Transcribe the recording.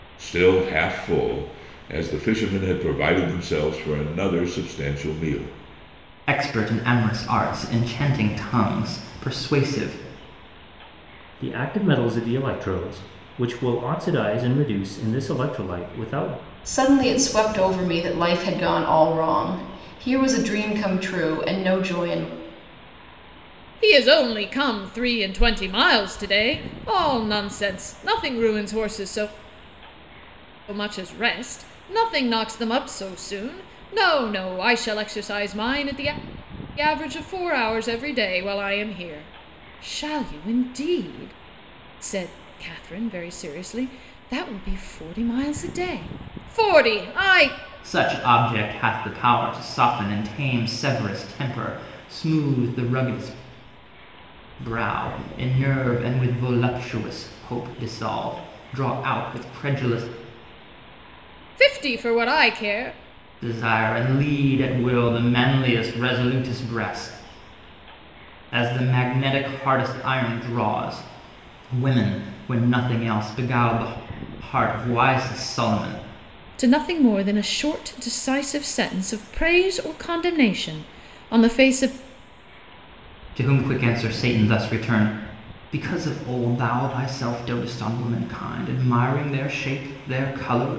still half full, as the fishermen had provided themselves for another substantial meal. Expert in amorous arts, enchanting tongues, persuasive. The active metals of the electrodes, which will oxidize and reduce in this electrolyte without... Suddenly it swept over me that life had gone all wrong. Here was a dream come true, and no joy in... He has only come 23 miles today. All nonsense. Nothing ruins horses so much as rest. Nothing knocks them up so soon. No, I shall exercise mine at the average of 4 hours every day while I am here. Shall you indeed? Said Catherine very seriously. That will be 40 miles a day. 40! Such object hath the power to soften and tame Severus' temper, smooth the ruggedest brow, enerve and with voluptuous hope dissolve, draw out with credulous 50 for what I care, desire, and lead at will the manliest, resolutest breast. As the magnetic hardest iron draws, women, when nothing else, beguiled the heart of wisest Solomon to nothing more than a short, decisive sentence of praise or condemnation on the face of... To whom quick answer Satan thus returned, because of old thou thyself dotest on womankind, admiring their shape, their color,